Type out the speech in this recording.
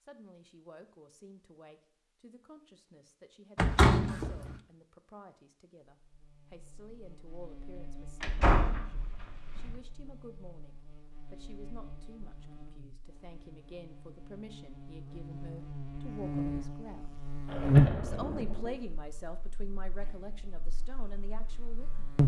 Suddenly she woke, or seemed to wake, to the consciousness that she had put herself and the proprieties together, hastily and to all appearance with satisfaction. She wished him a good morning, but she was not too much confused to thank him again for the permission he had given her to walk on his ground. I was only plaguing myself between my recollection of the stone and the actual look of it.